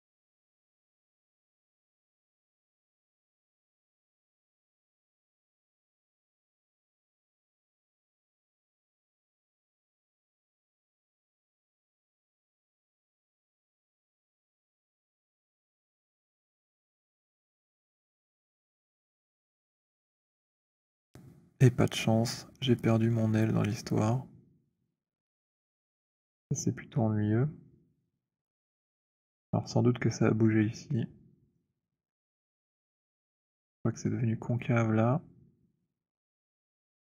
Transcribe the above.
Et pas de chance, j'ai perdu mon aile dans l'histoire. Ça, c'est plutôt ennuyeux. Alors sans doute que ça a bougé ici. Je crois que c'est devenu concave là.